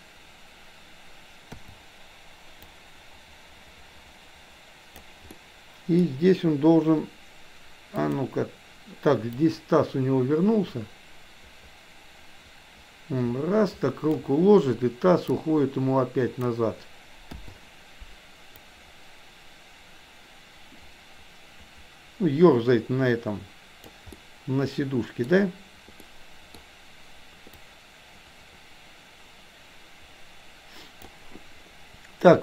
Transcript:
И здесь он должен, а ну-ка, так, здесь таз у него вернулся. Он раз так руку ложит, и таз уходит ему опять назад. Ёрзает на этом, на сидушке, да? Так,